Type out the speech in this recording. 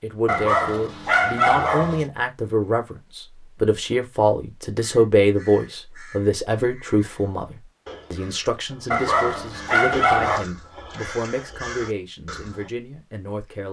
It would therefore be not only an act of irreverence, but of sheer folly to disobey the voice of this ever-truthful mother. The instructions and discourses delivered by him before mixed congregations in Virginia and North Carolina